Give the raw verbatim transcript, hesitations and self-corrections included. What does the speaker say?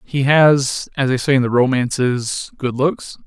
He has, as they say in the romances, good looks.